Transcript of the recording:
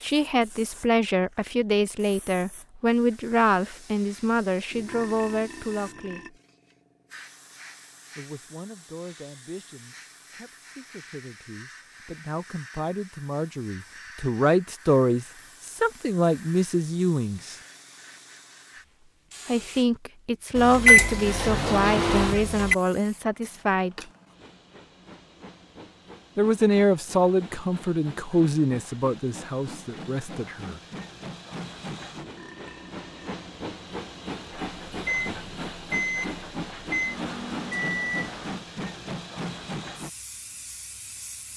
She had this pleasure a few days later, when with Ralph and his mother she drove over to Lochley. It was one of Dora's ambitions, kept secret hitherto, but now confided to Marjorie, to write stories something like Mrs. Ewing's. I think it's lovely to be so quiet and reasonable and satisfied. There was an air of solid comfort and coziness about this house that rested her.